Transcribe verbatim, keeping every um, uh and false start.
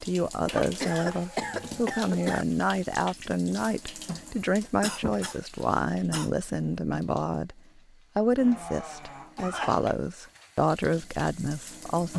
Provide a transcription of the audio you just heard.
Few others, however, who come here night after night to drink my choicest wine and listen to my bard, I would insist as follows. Daughter of Cadmus, also